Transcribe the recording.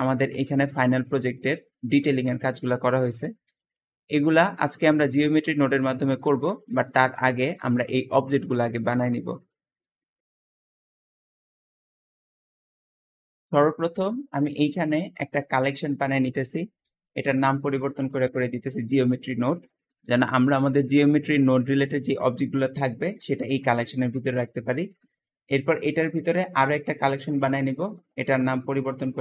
আমাদের এখানে ফাইনাল প্রজেক্টের ডিটেইলিং এর কাজগুলো করা হয়েছে। এগুলা আজকে আমরা জিওমেট্রি নোডের মাধ্যমে করব, বাট তার আগে আমরা এই অবজেক্টগুলো আগে বানাই নিব। সর্বপ্রথম আমি এইখানে একটা কালেকশন বানাই নিতেছি, এটার নাম পরিবর্তন করে দিতেছি জিওমেট্রি নোড, যেন আমরা আমাদের জিওমেট্রি নোড রিলেটেড যে অবজেক্টগুলো থাকবে সেটা এই কালেকশনের ভিতরে রাখতে পারি। এরপর এটার ভিতরে আরো একটা কালেকশন বানাই নিব, এটার নাম পরিবর্তন